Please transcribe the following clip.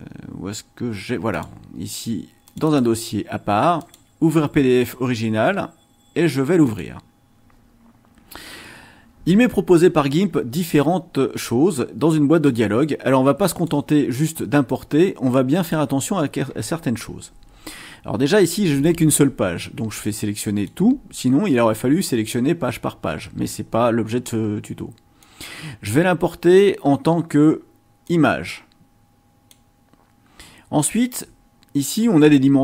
Où est-ce que j'ai... Voilà, ici, dans un dossier à part, ouvrir PDF original, et je vais l'ouvrir. Il m'est proposé par GIMP différentes choses dans une boîte de dialogue. Alors on va pas se contenter juste d'importer, on va bien faire attention à certaines choses. Alors déjà ici je n'ai qu'une seule page, donc je fais sélectionner tout, sinon il aurait fallu sélectionner page par page, mais c'est pas l'objet de ce tuto. Je vais l'importer en tant que image. Ensuite, ici on a des dimensions.